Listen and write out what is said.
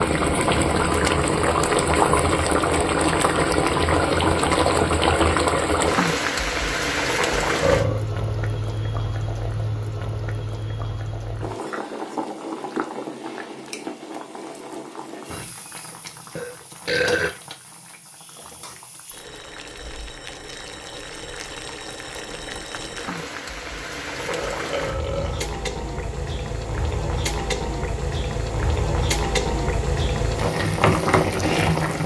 (no speech)